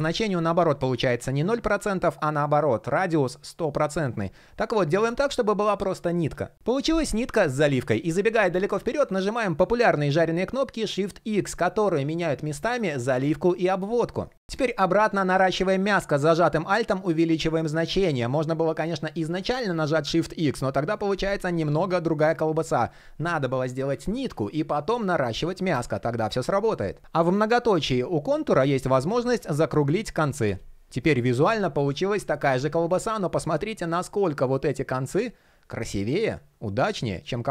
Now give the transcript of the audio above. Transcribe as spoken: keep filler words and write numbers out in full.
значению наоборот получается не ноль процентов, а наоборот, радиус стопроцентный. Так вот, делаем так, чтобы была просто нитка. Получилась нитка с заливкой, и забегая далеко вперед, нажимаем популярные жареные кнопки Shift X, которые меняют местами заливку и обводку. Теперь обратно наращиваем мяско, зажатым альтом увеличиваем значение. Можно было, конечно, изначально нажать Shift X, но тогда получается немного другая колбаса. Надо было сделать нитку и потом наращивать мяско, тогда все сработает. А в многоточии у контура есть возможность закруглить концы. Теперь визуально получилась такая же колбаса, но посмотрите, насколько вот эти концы красивее, удачнее, чем